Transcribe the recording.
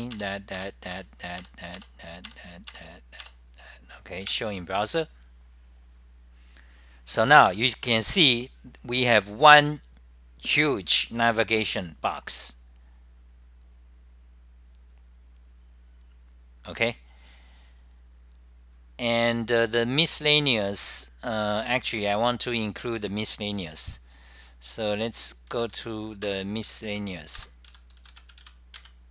Okay, show in browser. So now you can see we have one huge navigation box. Okay, and the miscellaneous, actually I want to include the miscellaneous. So let's go to the miscellaneous.